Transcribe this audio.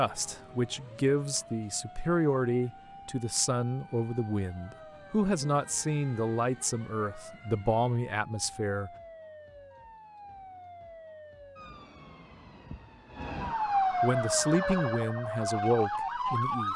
dust, which gives the superiority to the sun over the wind. Who has not seen the lightsome earth, the balmy atmosphere, when the sleeping wind has awoke in the east?